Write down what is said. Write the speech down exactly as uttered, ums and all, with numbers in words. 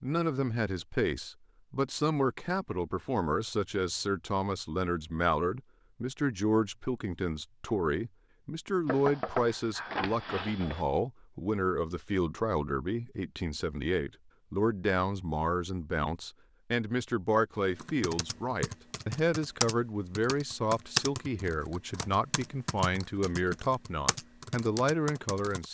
None of them had his pace, but some were capital performers, such as Sir Thomas Leonard's Mallard, Mister George Pilkington's Tory, Mister Lloyd Price's Luck of Edenhall, winner of the Field Trial Derby, eighteen seventy-eight, Lord Downe's Mars and Bounce, and Mister Barclay Field's Riot. The head is covered with very soft, silky hair which should not be confined to a mere topknot, and the lighter in color and